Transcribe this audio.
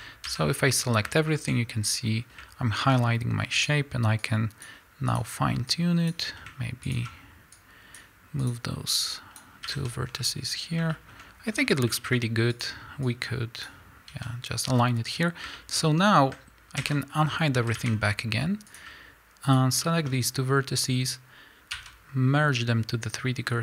So if I select everything, you can see I'm highlighting my shape, and I can now fine tune it, maybe move those 2 vertices here. I think it looks pretty good. We could just align it here. So now I can unhide everything back again, select these 2 vertices, merge them to the 3D cursor